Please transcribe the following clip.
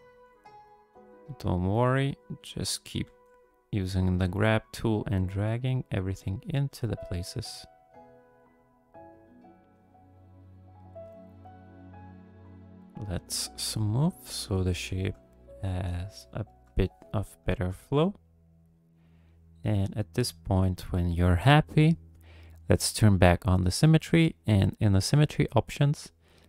Don't worry, just keep using the grab tool and dragging everything into the places. Let's smooth so the shape has a bit of better flow. And at this point, when you're happy, let's turn back on the symmetry, and in the symmetry options,